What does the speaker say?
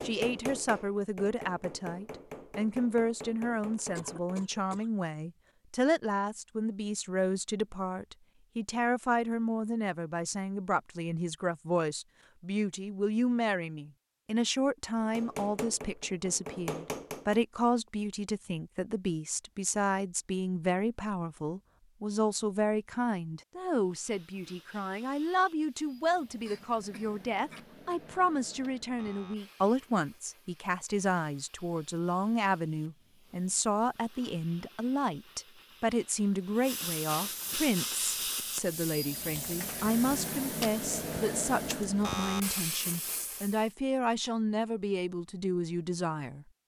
She ate her supper with a good appetite, and conversed in her own sensible and charming way, till at last, when the beast rose to depart, he terrified her more than ever by saying abruptly in his gruff voice, "Beauty, will you marry me?" In a short time all this picture disappeared, but it caused Beauty to think that the beast, besides being very powerful, was also very kind. "No," said Beauty, crying, "I love you too well to be the cause of your death. I promise to return in a week." All at once he cast his eyes towards a long avenue, and saw at the end a light, but it seemed a great way off. "Prince," said the lady frankly, "I must confess that such was not my intention, and I fear I shall never be able to do as you desire."